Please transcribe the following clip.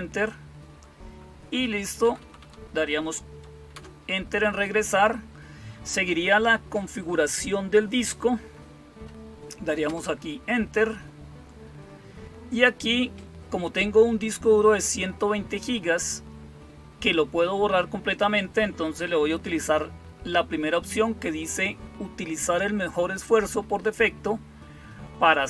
Enter y listo. Daríamos Enter en regresar. Seguiría la configuración del disco. Daríamos aquí Enter. Y aquí, como tengo un disco duro de 120 gigas que lo puedo borrar completamente, entonces le voy a utilizar la primera opción que dice utilizar el mejor esfuerzo por defecto para